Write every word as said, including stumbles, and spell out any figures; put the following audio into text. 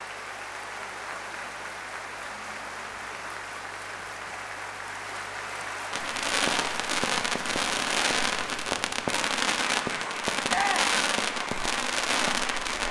(no speech)